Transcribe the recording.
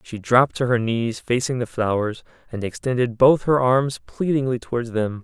She dropped to her knees facing the flowers and extended both her arms pleadingly towards them.